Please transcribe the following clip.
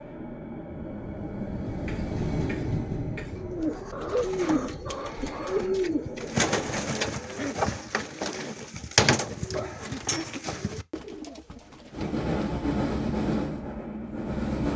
(no speech)